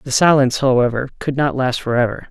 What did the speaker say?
The silence, however, could not last forever.